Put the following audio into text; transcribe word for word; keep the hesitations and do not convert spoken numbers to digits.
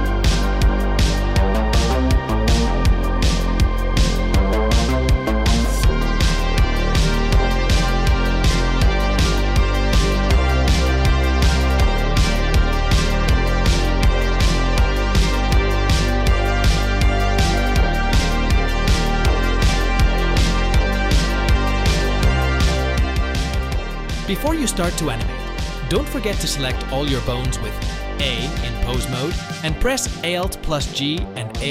Before you start to animate, don't forget to select all your bones with A in pose mode and press Alt plus G and A